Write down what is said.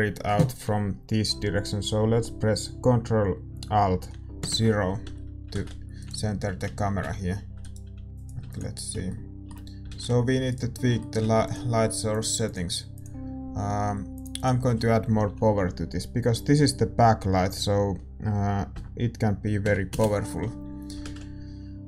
it out from this direction. So let's press Ctrl-Alt-0 to center the camera here. Let's see. So we need to tweak the light source settings. I'm going to add more power to this because this is the backlight, so it can be very powerful.